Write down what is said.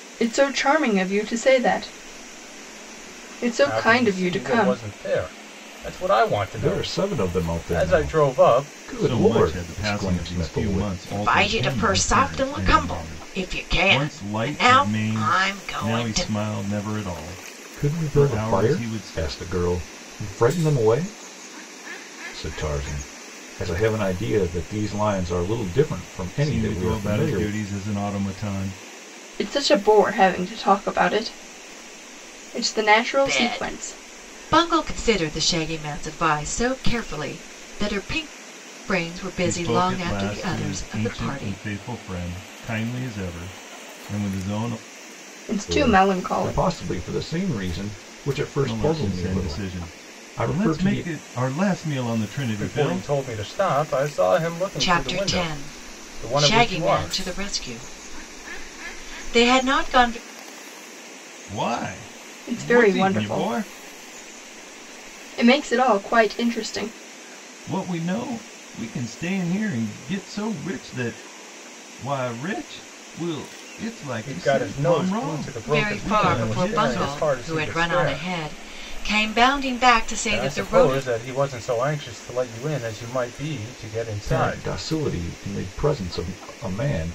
It's so charming of you to say that. It's so kind of you to come. Wasn't there? That's what I want to know. There are 7 of them out there. As I drove up, good Lord, exclaimed Smith. Advise you to purse soft and look humble, if you can. Now, I'm going to... smiled never at all. Couldn't we burn a fire? Asked the girl. And frighten them away? Said Tarzan, as I have an idea that these lions are a little different from any that we are familiar with. Duties as an automaton. It's such a bore having to talk about it. It's the natural sequence. Bungle considered the Shaggy Man's advice so carefully that her pink brains were busy long after the others of the party. Faithful friend, kindly as ever, and with his own... It's too melancholy. Possibly for the same reason, which at first puzzled me a little. Let's make it our last meal on the Trinity. Before he told me to stop, I saw him looking through the window. Chapter 10. Shaggy Man to the rescue. They had not gone... Why? It's very wonderful. You, boy? It makes it all quite interesting. What we know, we can stay in here and get so rich that... Why, rich? Well, it's like he got his nose wrong. Very far before Bungle, who had run on ahead, came bounding back to say that the road... that he wasn't so anxious to let you in as you might be to get inside. Docility in the presence of a man